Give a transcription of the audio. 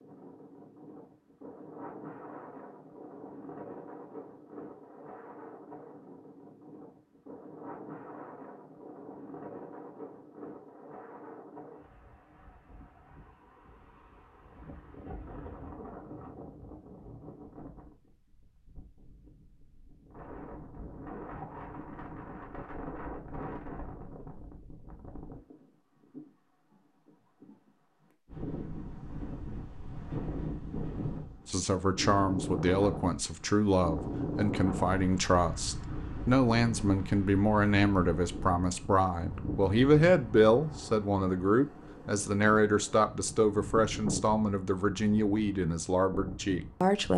Ever charms with the eloquence of true love and confiding trust. No landsman can be more enamored of his promised bride. "Well, heave ahead, Bill," said one of the group, as the narrator stopped to stow a fresh installment of the Virginia weed in his larboard cheek.